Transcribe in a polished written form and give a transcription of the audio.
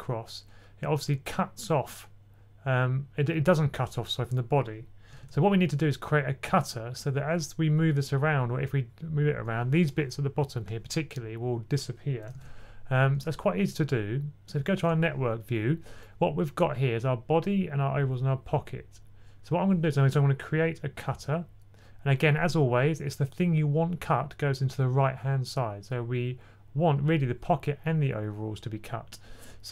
across, it obviously cuts off. It doesn't cut off from the body. So what we need to do is create a cutter so that as we move this around, or if we move it around, these bits at the bottom here particularly will disappear. So that's quite easy to do. So if we go to our network view, what we've got here is our body and our ovals and our pocket. So what I'm going to do is I'm going to create a cutter. And again, as always, it's the thing you want cut goes into the right hand side. So we want really the pocket and the ovals to be cut.